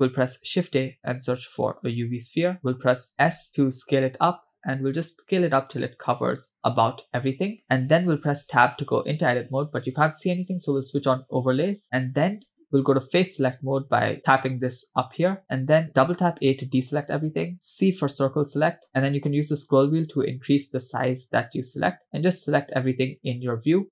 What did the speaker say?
We'll press Shift A and search for a UV sphere. We'll press S to scale it up, and we'll just scale it up till it covers about everything. And then we'll press Tab to go into edit mode, but you can't see anything, so we'll switch on overlays. And then we'll go to face select mode by tapping this up here, and then double tap A to deselect everything, C for circle select, and then you can use the scroll wheel to increase the size that you select and just select everything in your view.